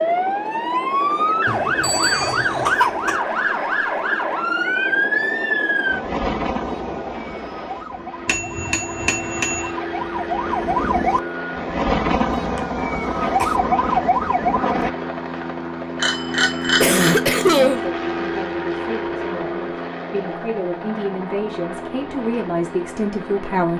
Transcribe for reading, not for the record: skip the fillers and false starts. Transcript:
Came to realize the extent of your power.